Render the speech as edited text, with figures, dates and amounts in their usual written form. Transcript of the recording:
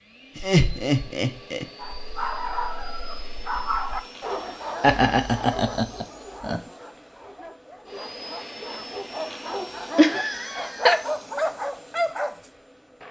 (no speech)